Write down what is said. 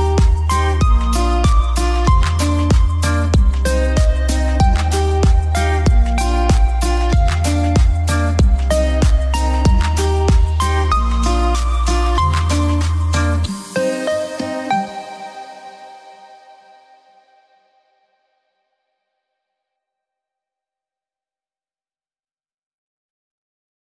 (no speech)